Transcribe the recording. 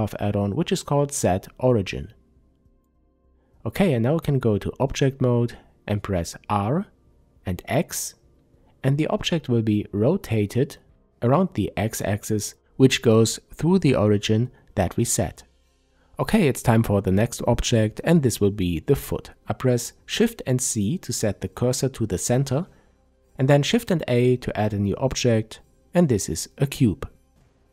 add-on, which is called Set Origin. Okay, and now we can go to Object Mode and press R and X, and the object will be rotated around the X-axis, which goes through the origin that we set. Okay, it's time for the next object, and this will be the foot. I press Shift and C to set the cursor to the center, and then Shift and A to add a new object, and this is a cube.